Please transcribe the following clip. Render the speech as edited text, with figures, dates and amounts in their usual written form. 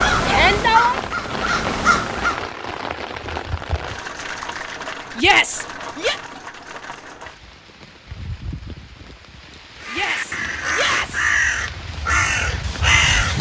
Yes! Yes! Yes! Yes!